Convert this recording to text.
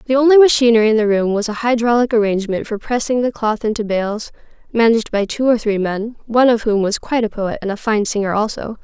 The only machinery in the room was a hydraulic arrangement for pressing the cloth into bales, managed by 2 or 3 men, one of whom was quite a poet and a fine singer also.